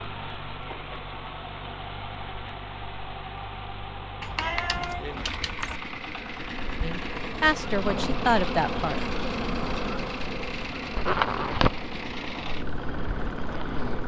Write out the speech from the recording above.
Asked her what she thought of that part.